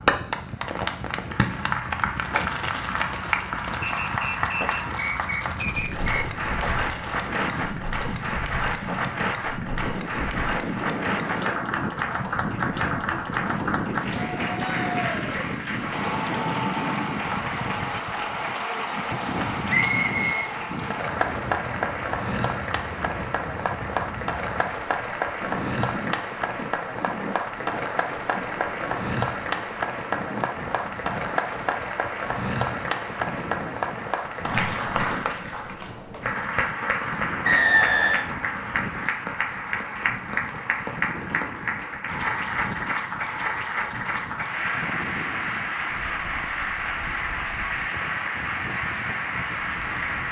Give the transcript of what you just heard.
(no speech)